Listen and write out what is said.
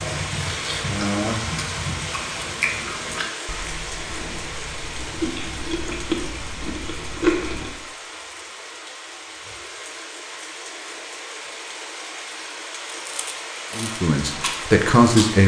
Influence that causes a